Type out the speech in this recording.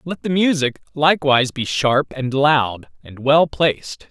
Let the music likewise be sharp and loud and well placed.